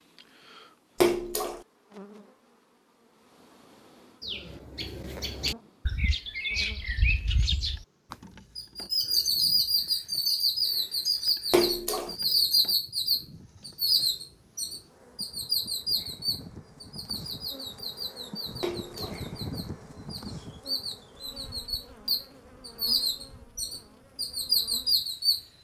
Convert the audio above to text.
(no speech)